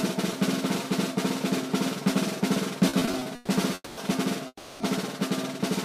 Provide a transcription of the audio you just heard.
(no speech)